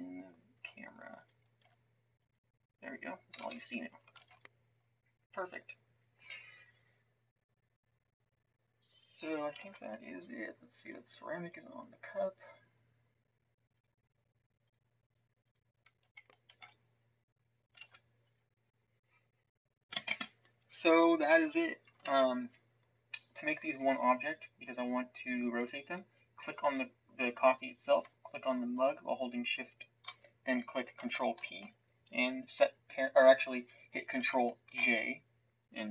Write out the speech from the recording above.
camera. There we go. That's all you see now. Perfect. So I think that is it. Let's see, that ceramic is on the cup. So that is it. To make these one object, because I want to rotate them, click on the coffee itself, click on the mug while holding Shift, then click Control P, and set parent, or actually hit Control J, and